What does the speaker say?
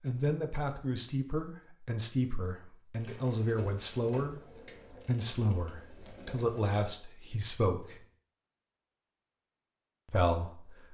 And then the path grew steeper and steeper, and Elzevir went slower and slower, till at last he spoke. "Fell,